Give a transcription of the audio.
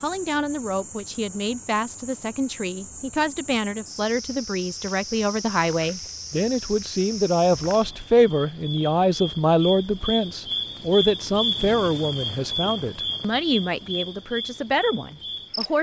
Pulling down on the rope which he had made fast to the second tree, he caused a banner to flutter to the breeze directly over the highway. "Then it would seem that I have lost favor in the eyes of my lord the prince, or that some fairer woman has found it." "Money you might be able to purchase a better one. A horse